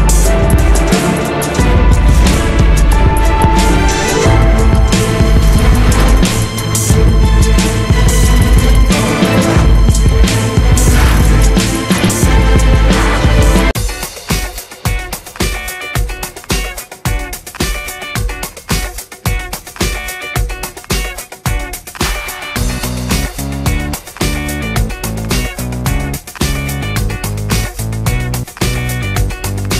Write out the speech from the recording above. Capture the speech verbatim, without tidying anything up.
(no speech)